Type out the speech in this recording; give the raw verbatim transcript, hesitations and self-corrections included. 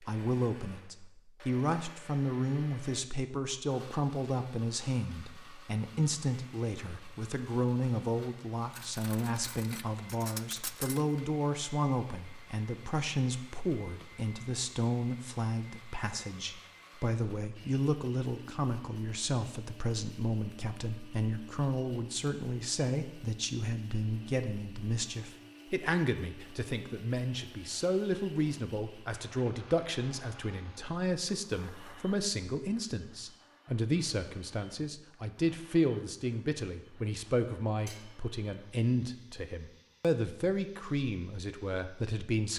I will open it." He rushed from the room with his paper still crumpled up in his hand. An instant later, with a groaning of old locks and a rasping of bars, the low door swung open, and the Prussians poured into the stone-flagged passage. "By the way, you look a little comical yourself at the present moment, Captain, and your colonel would certainly say that you had been getting into mischief." It angered me to think that men should be so little reasonable as to draw deductions as to an entire system from a single instance. Under these circumstances, I did feel the sting bitterly when he spoke of my putting an end to him. The very cream, as it were, that had been